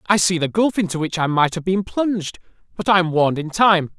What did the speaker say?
I see the gulf into which I might have been plunged, but I am warned in time.